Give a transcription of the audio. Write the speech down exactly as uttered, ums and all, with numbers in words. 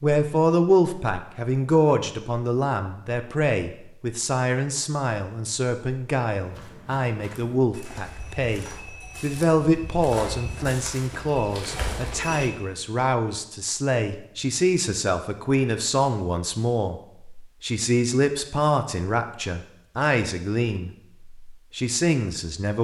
Wherefore the wolf-pack have engorged upon the lamb their prey, with siren smile and serpent guile, I make the wolf-pack pay. With velvet paws and flensing claws, a tigress roused to slay, she sees herself a queen of song once more. She sees lips part in rapture, eyes agleam. She sings as never